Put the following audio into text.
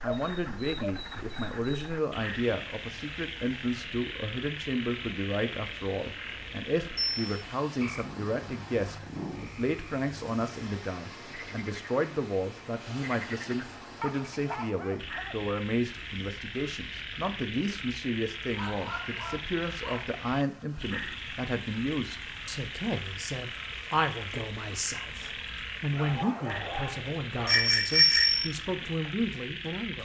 I wondered vaguely if my original idea of a secret entrance to a hidden chamber could be right after all, and if we were housing some erratic guest who played pranks on us in the dark and destroyed the walls that he might listen hidden safely away to our amazed investigations. Not the least mysterious thing was the disappearance of the iron implement that had been used. Sir Kay said, "I will go myself." And when he greeted Percival and got no answer, he spoke to him rudely and angrily.